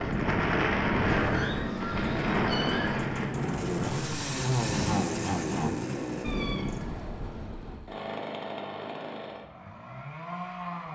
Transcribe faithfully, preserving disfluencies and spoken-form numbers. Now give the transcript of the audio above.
(no speech)